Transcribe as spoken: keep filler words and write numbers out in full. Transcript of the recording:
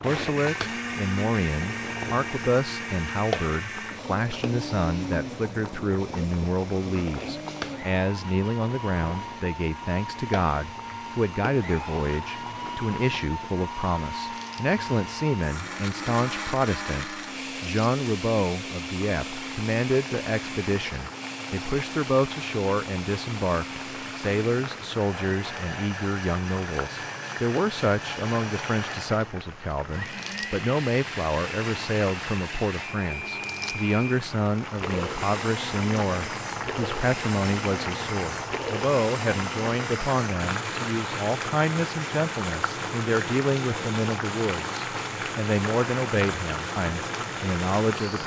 Corselet and Morion, arquebus and halberd, flashed in the sun that flickered through innumerable leaves, as, kneeling on the ground, they gave thanks to God, who had guided their voyage to an issue full of promise. An excellent seaman and staunch Protestant, Jean Ribaut of Dieppe, commanded the expedition. They pushed their boats ashore and disembarked, sailors, soldiers, and eager young nobles. There were such among the French disciples of Calvin, but no Mayflower ever sailed from a port of France. The younger son of the impoverished seigneur, whose patrimony was his sword, Ribaut had enjoined upon them to use all kindness and gentleness in their dealing with the men of the woods, and they more than obeyed him, and, in the knowledge of the